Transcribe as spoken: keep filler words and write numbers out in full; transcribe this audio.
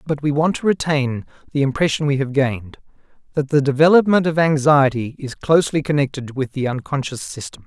but we want to retain the impression we have gained, that the development of anxiety is closely connected with the unconscious system.